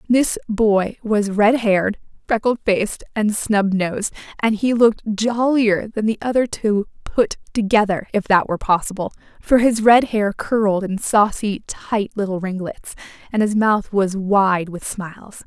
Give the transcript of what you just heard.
This boy was red-haired, freckled-faced, and snub-nosed, and he looked jollier than the other two put together, if that were possible, for his red hair curled in saucy, tight little ringlets, and his mouth was wide with smiles.